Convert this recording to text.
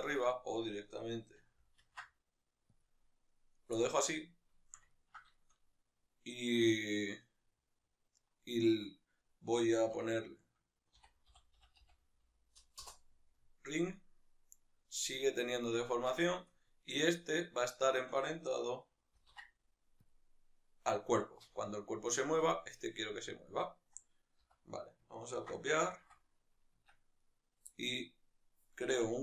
arriba o directamente lo dejo así y voy a ponerle ring, sigue teniendo deformación y este va a estar emparentado al cuerpo. Cuando el cuerpo se mueva, este quiero que se mueva. Vale, vamos a copiar y creo un